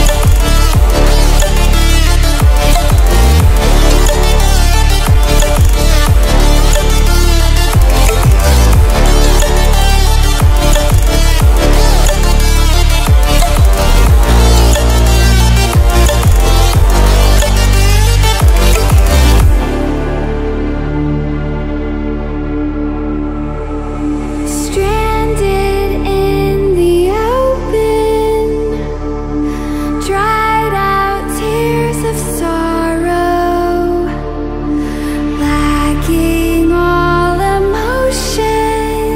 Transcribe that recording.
(no speech)